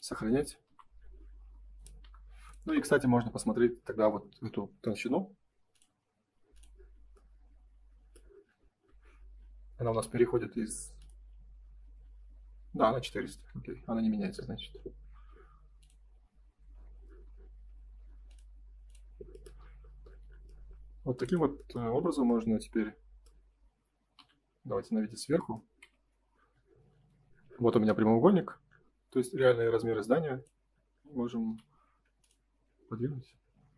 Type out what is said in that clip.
Сохранять. Ну и, кстати, можно посмотреть тогда вот эту толщину. Она у нас переходит из... Да, она 400. Окей. Она не меняется, значит. Вот таким вот образом можно теперь... Давайте наведем сверху. Вот у меня прямоугольник. То есть реальные размеры здания. Можем подвинуть.